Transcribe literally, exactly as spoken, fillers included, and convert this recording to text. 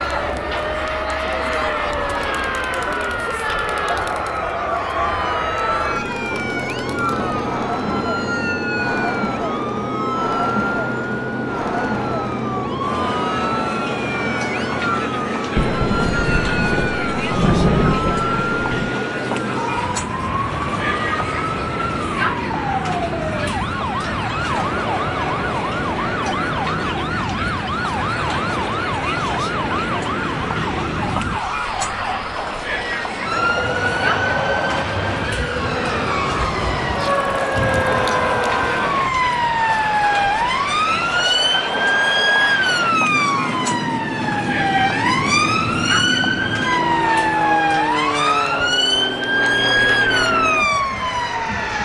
(no speech)